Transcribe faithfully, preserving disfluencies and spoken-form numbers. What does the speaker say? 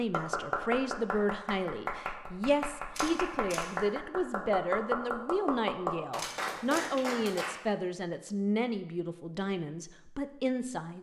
Master praised the bird highly. Yes, he declared that it was better than the real nightingale, not only in its feathers and its many beautiful diamonds, but inside